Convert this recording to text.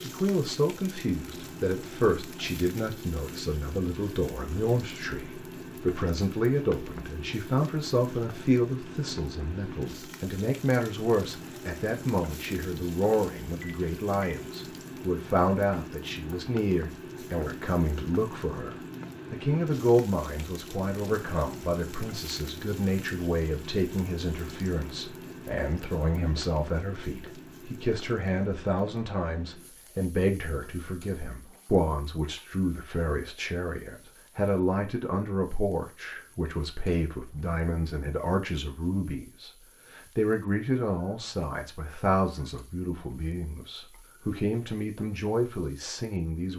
The queen was so confused that at first she did not notice another little door in the orange tree, but presently it opened, and she found herself in a field of thistles and nettles. And to make matters worse, at that moment she heard the roaring of the great lions, who had found out that she was near, and were coming to look for her. The king of the gold mines was quite overcome by the princess's good-natured way of taking his interference, and throwing himself at her feet, he kissed her hand 1,000 times, and begged her to forgive him. Swans which drew the fairy's chariot had alighted under a porch, which was paved with diamonds and had arches of rubies. They were greeted on all sides by thousands of beautiful beings, who came to meet them joyfully, singing these